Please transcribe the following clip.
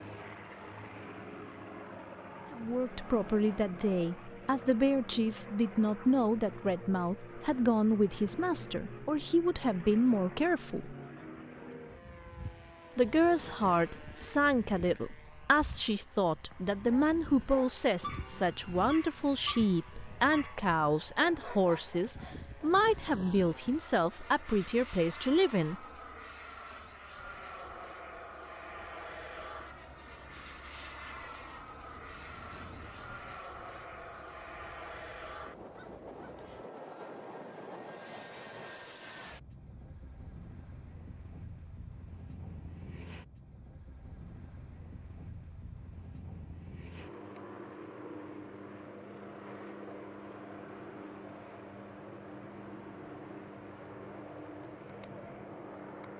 Worked properly that day, as the bear chief did not know that Redmouth had gone with his master, or he would have been more careful. The girl's heart sank a little as she thought that the man who possessed such wonderful sheep and cows and horses might have built himself a prettier place to live in.